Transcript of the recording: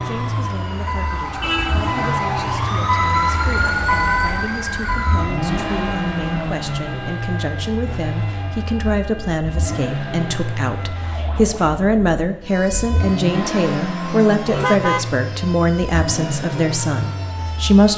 James was learning the carpenter trade, but he was anxious to obtain his freedom, and, finding his two companions true on the main question, in conjunction with them he contrived a plan of escape, and took out. His father and mother, Harrison and Jane Taylor, were left at Fredericksburg to mourn the absence of their son. She most